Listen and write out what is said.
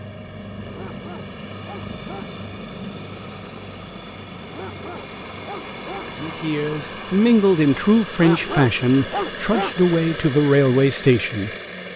Tears, mingled in true French fashion, trudged away to the railway station.